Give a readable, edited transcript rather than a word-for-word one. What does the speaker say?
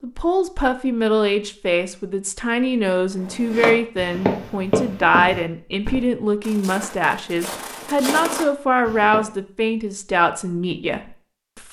The Pole's puffy middle-aged face, with its tiny nose and two very thin, pointed, dyed, and impudent-looking mustaches, had not so far roused the faintest doubts in Mitya.